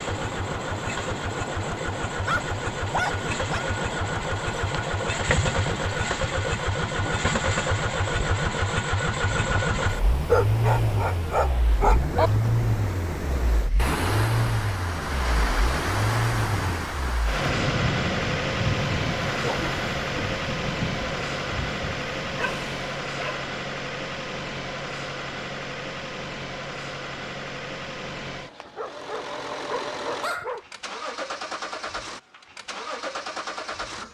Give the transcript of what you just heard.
(no speech)